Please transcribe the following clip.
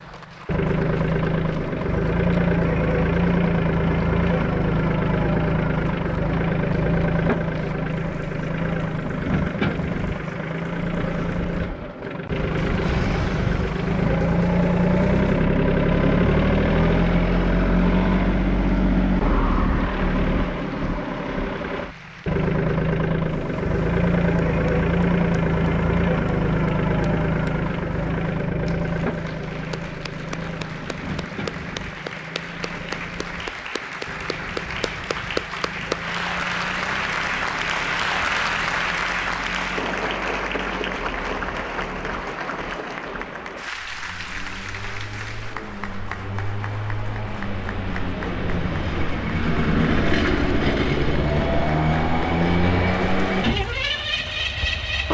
(no speech)